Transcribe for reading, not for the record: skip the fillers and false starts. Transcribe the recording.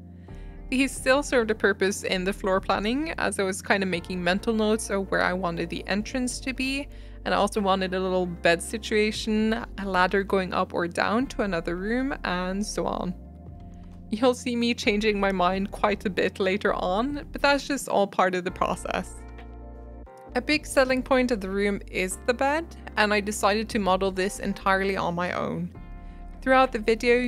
He still served a purpose in the floor planning, as I was kind of making mental notes of where I wanted the entrance to be, and I also wanted a little bed situation, a ladder going up or down to another room, and so on. You'll see me changing my mind quite a bit later on, but that's just all part of the process. A big selling point of the room is the bed, and I decided to model this entirely on my own. Throughout the video,